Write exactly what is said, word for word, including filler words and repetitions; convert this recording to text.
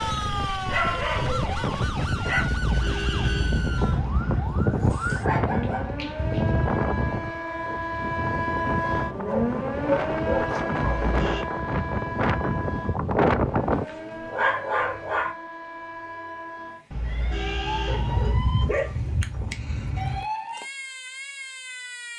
(no speech)